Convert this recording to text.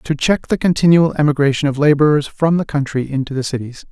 to check the continual emigration of laborers from the country into the cities.